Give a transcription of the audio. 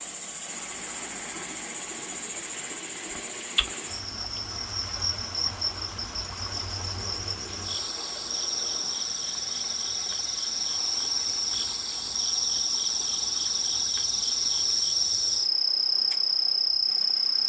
(no speech)